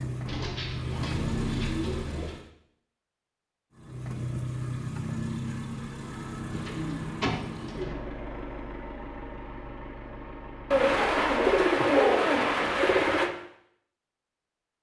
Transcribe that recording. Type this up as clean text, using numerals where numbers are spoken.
(no speech)